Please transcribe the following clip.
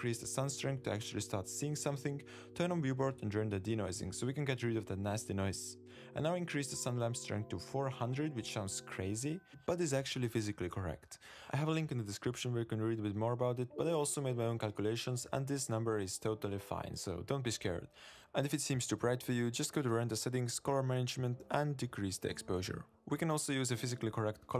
increase the sun strength to actually start seeing something, turn on viewport and join the denoising so we can get rid of that nasty noise. And now increase the sun lamp strength to 400, which sounds crazy, but is actually physically correct. I have a link in the description where you can read a bit more about it, but I also made my own calculations and this number is totally fine, so don't be scared. And if it seems too bright for you, just go to render settings, color management and decrease the exposure. We can also use a physically correct color